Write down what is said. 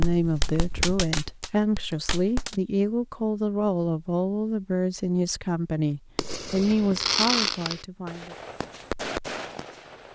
name of the druid. Anxiously, the eagle called the roll of all the birds in his company, and he was horrified to find it.